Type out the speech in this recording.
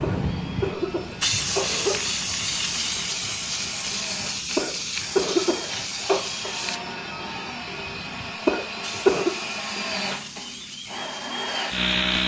(no speech)